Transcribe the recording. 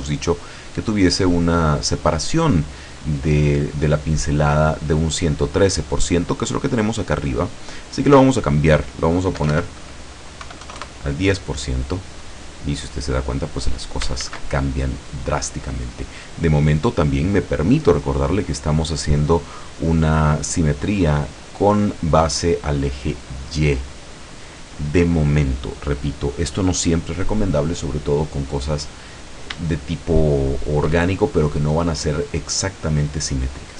dicho, que tuviese una separación de la pincelada de un 113%, que es lo que tenemos acá arriba. Así que lo vamos a cambiar, lo vamos a poner al 10%. Y si usted se da cuenta, pues las cosas cambian drásticamente. De momento también me permito recordarle que estamos haciendo una simetría con base al eje Y. De momento, repito, esto no siempre es recomendable, sobre todo con cosas de tipo orgánico, pero que no van a ser exactamente simétricas.